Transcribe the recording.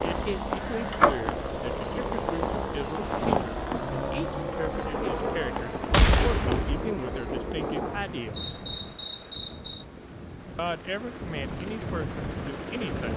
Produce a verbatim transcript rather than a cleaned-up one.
It is equally clear that the differences is repeated. Each interpreted its characters in keeping with their distinctive ideals. God ever command any person to do anything